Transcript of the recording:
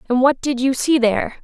And what did you see there?